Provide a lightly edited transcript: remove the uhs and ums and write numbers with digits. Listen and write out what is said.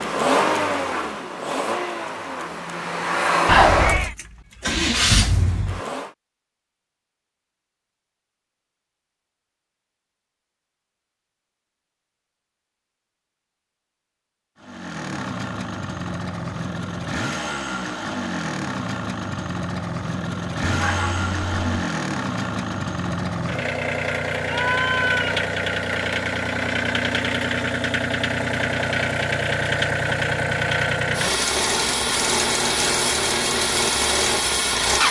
(no speech)